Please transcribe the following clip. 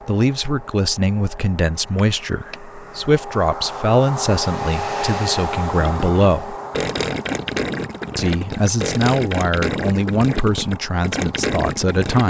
The leaves were glistening with condensed moisture. Swift drops fell incessantly to the soaking ground below. See, as it's now wired, only one person transmits thoughts at a time.